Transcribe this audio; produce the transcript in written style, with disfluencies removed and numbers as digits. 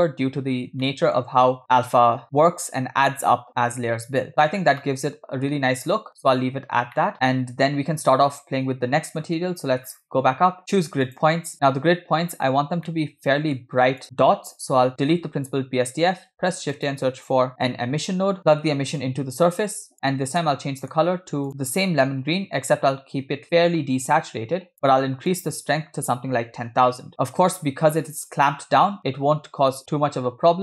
due to the nature of how alpha works and adds up as layers build. So I think that gives it a really nice look. So I'll leave it at that. And then we can start off playing with the next material. So let's go back up, choose grid points. Now the grid points, I want them to be fairly bright dots. So I'll delete the principled BSDF, press Shift A and search for an emission node, plug the emission into the surface. And this time I'll change the color to the same lemon green, except I'll keep it fairly desaturated, but I'll increase the strength to something like 10,000. Of course, because it is clamped down, it won't cause too much of a problem.